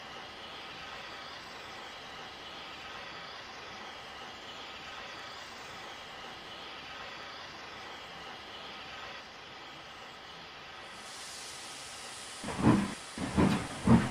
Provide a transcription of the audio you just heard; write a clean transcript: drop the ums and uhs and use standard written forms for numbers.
(no speech)